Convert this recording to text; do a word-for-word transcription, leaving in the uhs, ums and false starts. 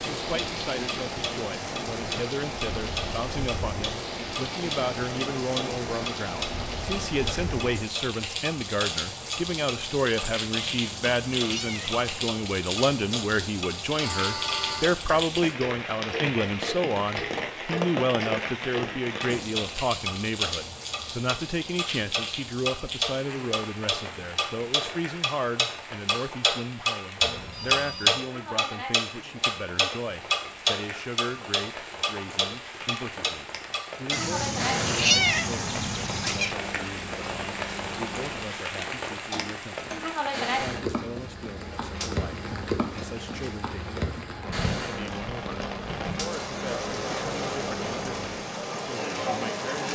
She's quite excited about the joy, running hither and thither, bouncing up on him, looking about her, and even rolling over on the ground. Since he had sent away his servants and the gardener, giving out a story of having received bad news and his wife going away to London, where he would join her, they're probably going out of England, and so on, he knew well enough that there would be a great deal of talk in the neighborhood. So not to take any chances, he drew up at the side of the road and rested there, though it was freezing hard and a northeast wind blowing. Thereafter he only brought them things which he could better enjoy, that is, sugar, grapes, raisins, and butcher's meat. It is both of us are happy people in their country. Besides, a fellow must will to have such a wife, and such children taken care of. The day was over. Flora took that trip to Plymouth Road on Christmas, so that she might very